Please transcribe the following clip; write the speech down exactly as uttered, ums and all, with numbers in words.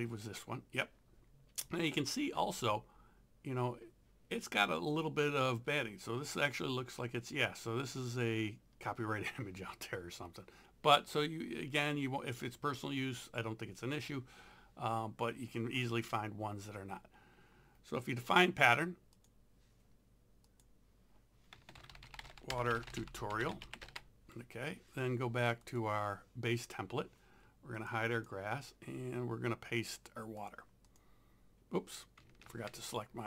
It was this one. Yep. Now you can see also, you know, it's got a little bit of batting. So this actually looks like it's, yeah, so this is a copyrighted image out there or something. But so you, again, you won't, if it's personal use, I don't think it's an issue, uh, but you can easily find ones that are not. So if you define pattern, water tutorial, okay, then go back to our base template. We're going to hide our grass and we're going to paste our water. Oops, forgot to select my